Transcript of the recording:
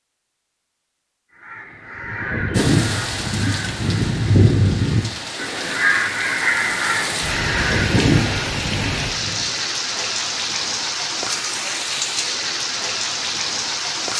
(no speech)